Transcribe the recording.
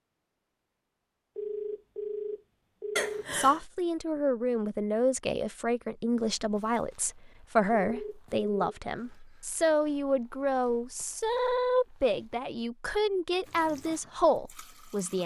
softly into her room with a nosegay of fragrant English double violets. For her, they loved him. So you would grow so big that you couldn't get out of this hole, was the